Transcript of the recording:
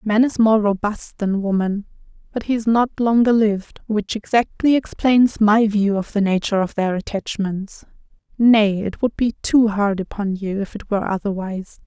Man is more robust than woman, but he is not longer lived, which exactly explains my view of the nature of their attachments. Nay, it would be too hard upon you if it were otherwise.